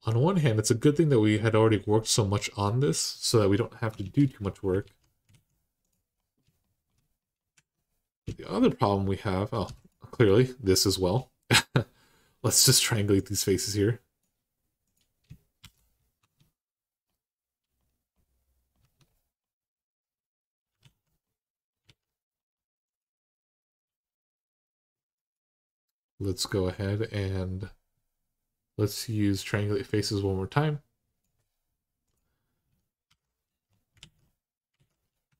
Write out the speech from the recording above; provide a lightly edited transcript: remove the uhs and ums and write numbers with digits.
On one hand, it's a good thing that we had already worked so much on this, so that we don't have to do too much work. But the other problem we have, oh, clearly, this as well. Let's just triangulate these faces here. Let's go ahead and let's use triangulate faces one more time.